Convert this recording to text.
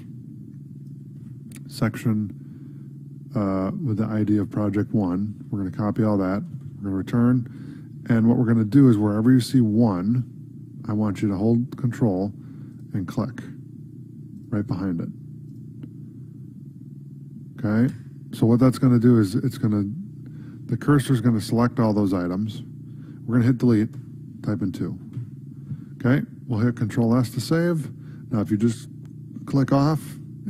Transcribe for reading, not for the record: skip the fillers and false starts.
section with the ID of project 1. We're going to copy all that. We're going to return. And what we're going to do is wherever you see 1, I want you to hold Control and click right behind it. Okay? So what that's going to do is the cursor is going to select all those items. We're going to hit delete, type in 2. Okay? We'll hit Control S to save. Now if you just click off,